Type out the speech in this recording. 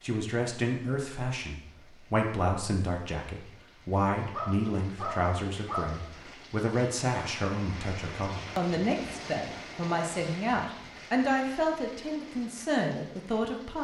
She was dressed in Earth fashion, white blouse and dark jacket, wide, knee-length trousers of gray, with a red sash, her own touch of color. On the next day, for my setting out, and I felt a tender concern at the thought of parting.